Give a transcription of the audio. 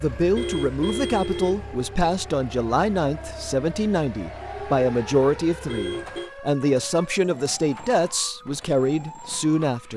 The bill to remove the capital was passed on July 9, 1790, by a majority of 3, and the assumption of the state debts was carried soon after.